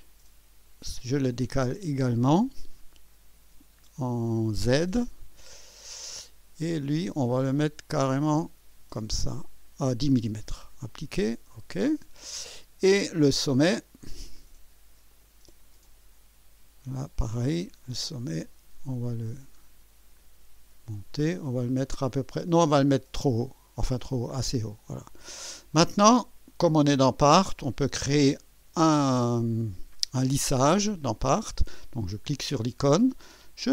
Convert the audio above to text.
Je le décale également en Z. Et lui, on va le mettre carrément comme ça, à 10 mm. Appliquer, OK. Et le sommet, là, pareil, le sommet, on va le monter, on va le mettre à peu près, non, on va le mettre trop haut, enfin trop haut, assez haut, voilà. Maintenant, comme on est dans Part, on peut créer un lissage dans Part, donc je clique sur l'icône,